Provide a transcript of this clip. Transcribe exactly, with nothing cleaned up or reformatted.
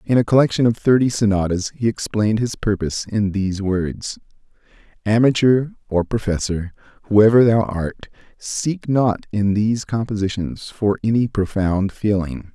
In a collection of thirty sonatas, he explained his purpose in these words: "Amateur or professor, whoever thou art, seek not in these compositions for any profound feeling.